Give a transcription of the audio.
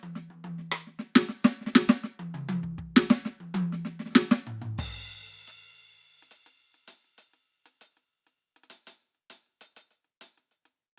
(no speech)